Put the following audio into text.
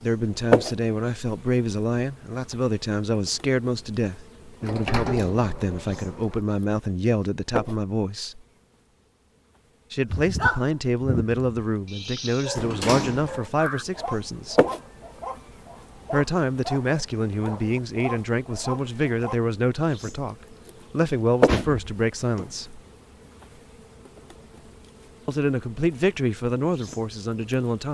There have been times today when I felt brave as a lion, and lots of other times I was scared most to death. It would have helped me a lot then if I could have opened my mouth and yelled at the top of my voice. She had placed the pine table in the middle of the room, and Dick noticed that it was large enough for 5 or 6 persons. For a time, the 2 masculine human beings ate and drank with so much vigor that there was no time for talk. Leffingwell was the first to break silence. Resulted in a complete victory for the northern forces under General Thomas.